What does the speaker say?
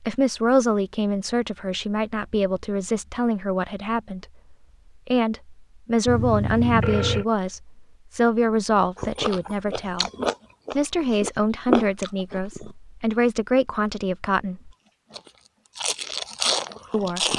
If Miss Rosalie came in search of her, she might not be able to resist telling her what had happened. And, miserable and unhappy as she was, Sylvia resolved that she would never tell. Mr. Hayes owned hundreds of Negroes, and raised a great quantity of cotton.